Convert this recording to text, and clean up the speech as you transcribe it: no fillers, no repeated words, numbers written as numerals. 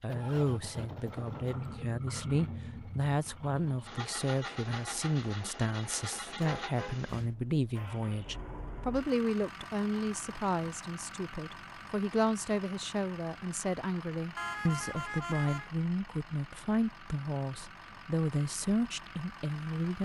Oh, said the goblin carelessly, that's one of the circular circumstances that happen on a believing voyage. Probably we looked only surprised and stupid, for he glanced over his shoulder and said angrily, "Those of the bridegroom could not find the horse, though they searched in every